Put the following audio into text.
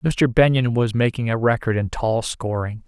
Mr. Benyon was making a record in tall scoring.